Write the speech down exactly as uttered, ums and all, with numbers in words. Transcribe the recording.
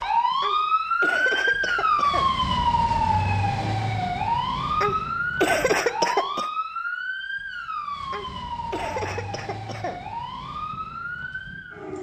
(no speech)